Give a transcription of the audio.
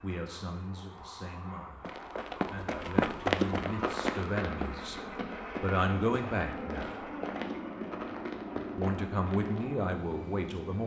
We are sons of the same mother, and I left him in the midst of enemies. But I'm going back now. Want to come with me? I will wait all the morning.